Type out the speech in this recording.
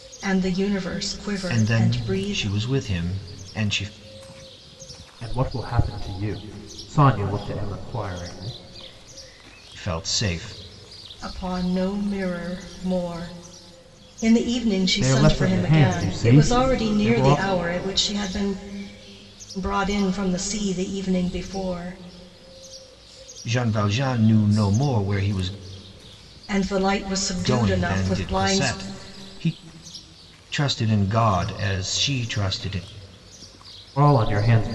And the universe quivered and then breathed. She was with him, and she... And what will happen to you? Sonia looked at him inquiringly. He felt safe. Upon no mirror more. In the evening she sent for him again. It was already near the hour at which she had been brought in from the sea the evening before. Jean Valjean knew no more where he was and the light was subdued enough with blind... He trusted in God as she trusted in... We're all on your hands.